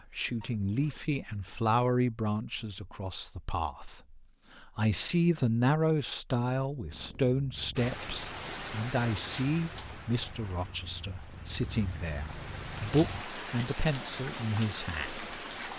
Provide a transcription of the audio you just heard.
shooting leafy and flowery branches across the path. I see the narrow stile with stone steps, and I see Mr. Rochester sitting there, a book and a pencil in his hand.